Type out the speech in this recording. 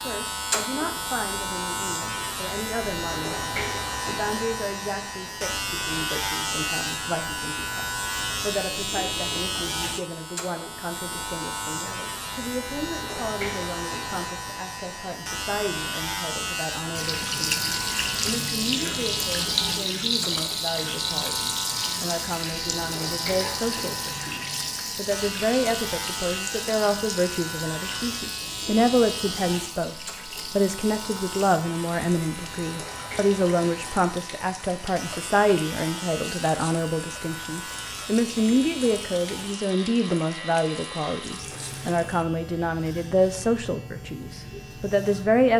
First, I do not find it in the English or any other modern language. The boundaries are exactly fixed between virtues and terms, vices and defects, or that a precise definition is given of the one contradistinguished from the other. To the attainment of qualities alone is accomplished to act their part in society are entitled to that honorable distinction. It must immediately occur that these are indeed the most valuable qualities, and are commonly denominated very social virtues, but that this very epithet supposes that there are also virtues of another species. Benevolence attends both, but is connected with love in a more eminent degree. Qualities alone which prompt us to act our part in society are entitled to that honorable distinction. It must immediately occur that these are indeed the most valuable qualities, and are commonly denominated the social virtues, but that this very